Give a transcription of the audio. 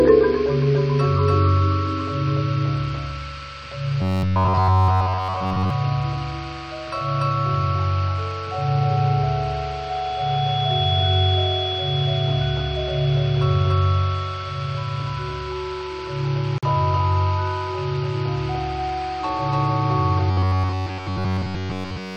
(no speech)